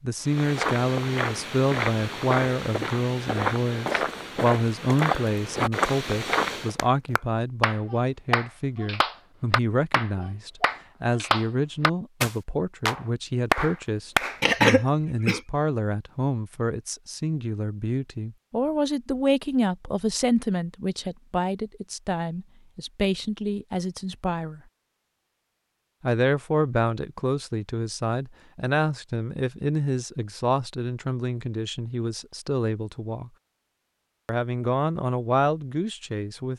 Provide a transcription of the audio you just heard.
The singers' gallery was filled by a choir of girls and boys, while his own place in the pulpit was occupied by a white-haired figure whom he recognized as the original of a portrait which he had purchased and hung in his parlor at home for its singular beauty. Or was it the waking up of a sentiment which had bided its time as patiently as its inspirer? I therefore bound it closely to his side and asked him if in his exhausted and trembling condition he was still able to walk. Having gone on a wild goose chase with